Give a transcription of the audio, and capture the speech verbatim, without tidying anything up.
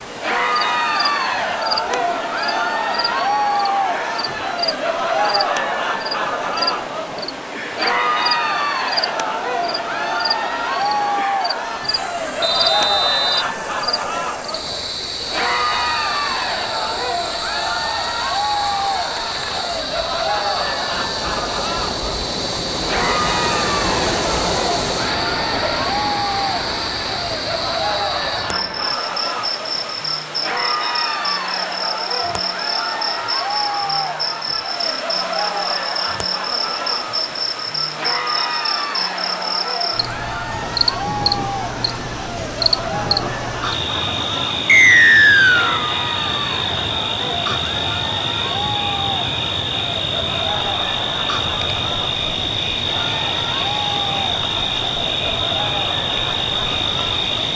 (no speech)